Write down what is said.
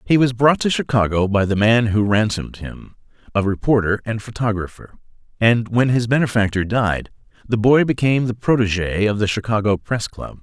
He was brought to Chicago by the man who ransomed him, a reporter and photographer. And when his benefactor died, the boy became the protege of the Chicago Press Club.